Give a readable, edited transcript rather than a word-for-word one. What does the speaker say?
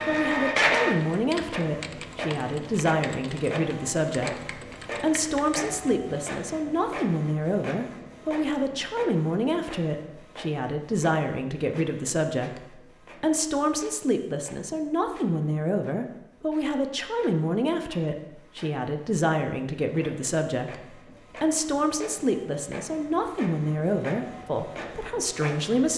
But we had a charming morning after it," she added, desiring to get rid of the subject. "And storms and sleeplessness are nothing when they are over. But we have a charming morning after it," she added, desiring to get rid of the subject. "And storms and sleeplessness are nothing when they are over. But we have a charming morning after it," she added, desiring to get rid of the subject. "And storms and sleeplessness are nothing when they are over. But how strangely mysterious